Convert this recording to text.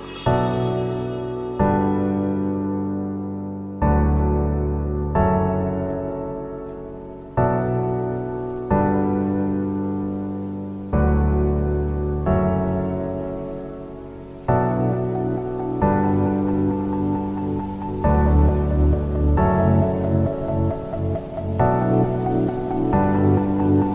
(no speech)